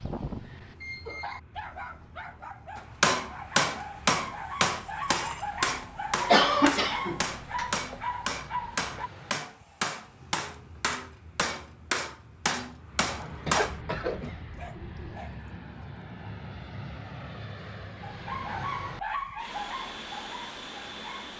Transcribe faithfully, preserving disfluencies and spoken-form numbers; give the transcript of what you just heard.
(no speech)